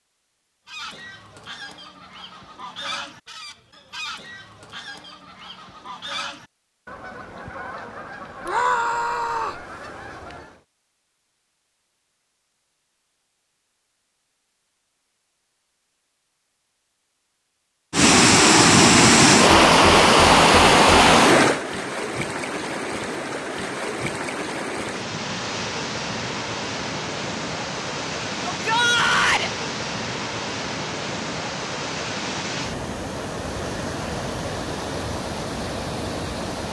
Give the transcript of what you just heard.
(no speech)